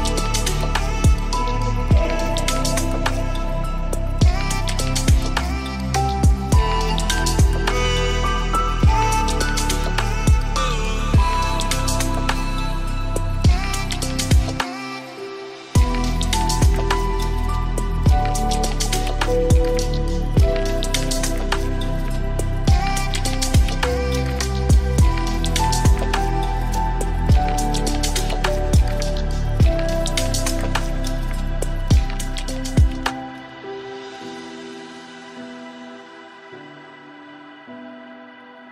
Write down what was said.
(no speech)